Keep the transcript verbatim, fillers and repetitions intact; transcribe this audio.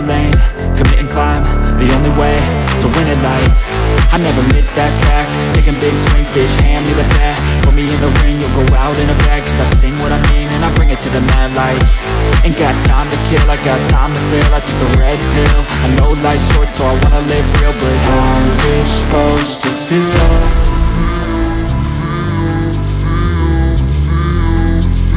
lane, commit and climb, the only way to win at life. I never miss, that's fact. Taking big swings, bitch, hand me the bat. Put me in the ring, you'll go out in a bag. Cause I sing what I mean and I bring it to the mad light. Ain't got time to kill, I got time to feel. I took the red pill, I know life's short so I wanna live real. But how's it supposed to feel?